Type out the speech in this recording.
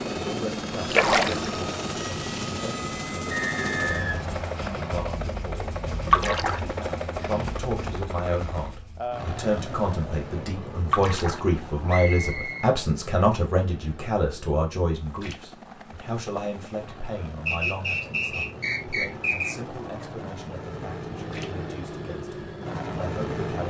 From the tortures of my own heart, I turn to contemplate the deep and voiceless grief of my Elizabeth. Absence cannot have rendered you callous to our joys and griefs. How shall I inflict pain on my long absent son? Plain and simple explanation of the fact shall be adduced against him, and I hope the